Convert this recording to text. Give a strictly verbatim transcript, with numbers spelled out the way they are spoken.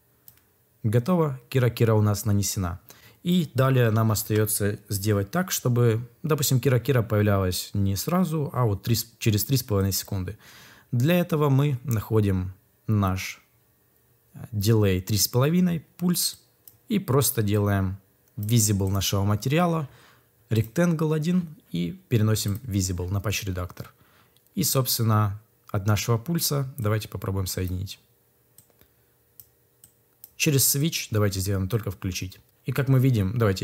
Готово, кира-кира у нас нанесена. И далее нам остается сделать так, чтобы, допустим, кира-кира появлялась не сразу, а вот три, через три с половиной секунды. Для этого мы находим наш дилей три с половиной, пульс, и просто делаем visible нашего материала, rectangle один и переносим visible на patch редактор. И, собственно, от нашего пульса давайте попробуем соединить. Через switch давайте сделаем только включить. И как мы видим, давайте